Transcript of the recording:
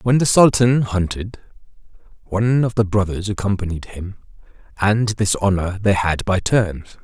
When the Sultan hunted, one of the brothers accompanied him, and this honor they had by turns.